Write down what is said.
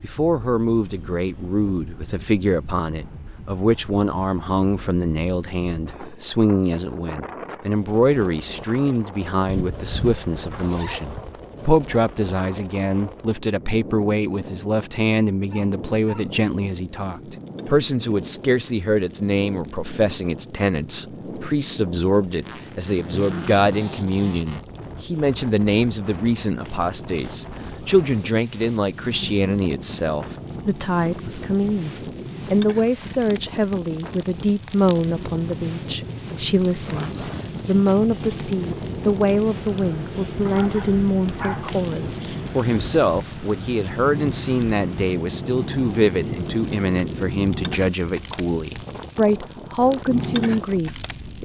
Before her moved a great rood with a figure upon it, of which one arm hung from the nailed hand, swinging as it went. An embroidery streamed behind with the swiftness of the motion. The Pope dropped his eyes again, lifted a paperweight with his left hand, and began to play with it gently as he talked. Persons who had scarcely heard its name were professing its tenets. Priests absorbed it as they absorbed God in communion. He mentioned the names of the recent apostates. Children drank it in like Christianity itself. The tide was coming in, and the waves surged heavily with a deep moan upon the beach. She listened. The moan of the sea, the wail of the wind were blended in mournful chorus. For himself, what he had heard and seen that day was still too vivid and too imminent for him to judge of it coolly. Bright, all-consuming grief,